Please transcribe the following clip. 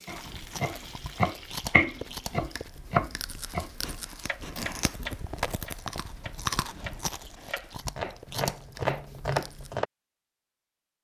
(no speech)